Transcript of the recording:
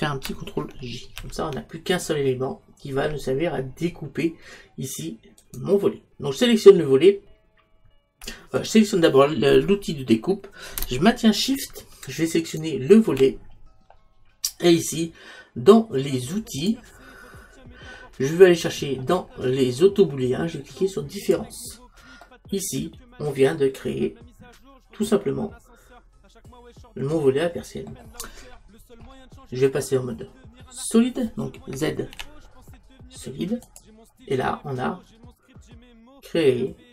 faire un petit contrôle J. Comme ça, on n'a plus qu'un seul élément qui va nous servir à découper ici mon volet. Donc je sélectionne le volet. Je sélectionne d'abord l'outil de découpe. Je maintiens Shift. Je vais sélectionner le volet. Et ici, dans les outils, je vais aller chercher dans les autobooléens. Je vais cliquer sur différence. Ici, on vient de créer tout simplement mon volet à persienne. Je vais passer en mode solide, donc Z solide. Et là, on a créé